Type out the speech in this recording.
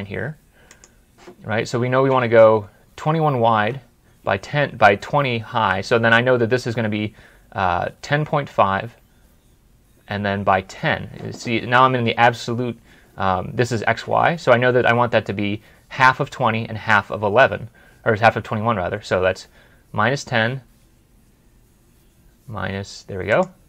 here, right? So we know we want to go 21 wide by 20 high. So then I know that this is going to be 10.5 and then by 10. See, now I'm in the absolute, this is XY, so I know that I want that to be half of 20 and half of 11, or half of 21 rather. So that's minus 10 minus, there we go,